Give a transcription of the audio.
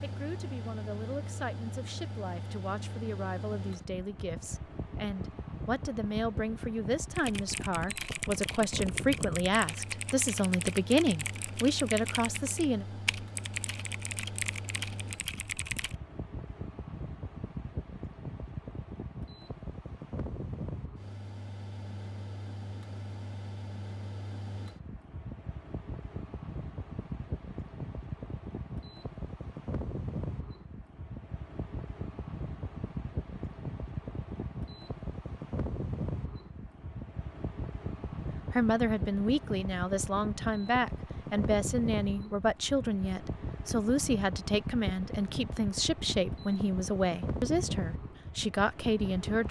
It grew to be one of the little excitements of ship life to watch for the arrival of these daily gifts. And, "What did the mail bring for you this time, Miss Carr?" was a question frequently asked. "This is only the beginning. We shall get across the sea in..." Her mother had been weakly now this long time back, and Bess and Nanny were but children yet, so Lucy had to take command and keep things ship-shape when he was away. Resist her. She got Katie into her